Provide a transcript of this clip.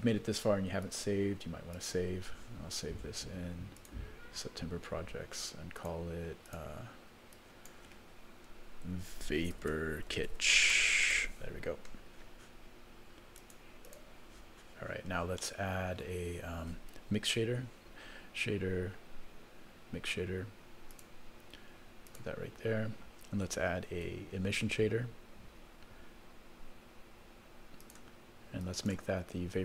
made it this far and you haven't saved, you might want to save. I'll save this in September projects and call it Vapor Kitsch. There we go. All right, now let's add a mix shader, mix shader. Put that right there, and let's add a emission shader, and let's make that the vapor